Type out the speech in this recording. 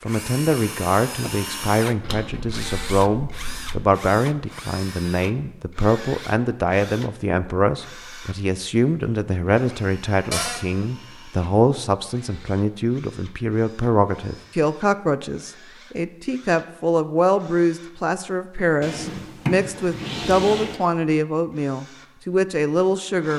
From a tender regard to the expiring prejudices of Rome, the barbarian declined the name, the purple, and the diadem of the emperors, but he assumed under the hereditary title of king the whole substance and plenitude of imperial prerogative. Kill cockroaches. A teacup full of well-bruised plaster of Paris, mixed with double the quantity of oatmeal, to which a little sugar